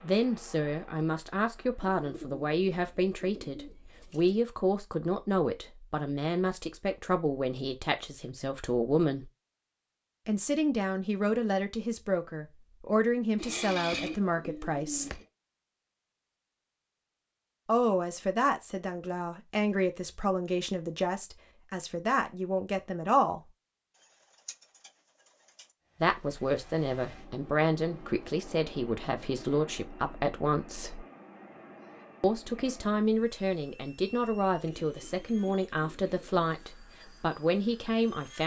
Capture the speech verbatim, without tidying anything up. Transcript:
"Then, sir, I must ask your pardon for the way you have been treated. We, of course, could not know it, but a man must expect trouble when he attaches himself to a woman." And sitting down, he wrote a letter to his broker, ordering him to sell out at the market price. "Oh, as for that," said Danglars, angry at this prolongation of the jest, "as for that, you won't get them at all." That was worse than ever, and Brandon quickly said he would have his lordship up at once. The horse took his time in returning, and did not arrive until the second morning after the flight. But when he came, I found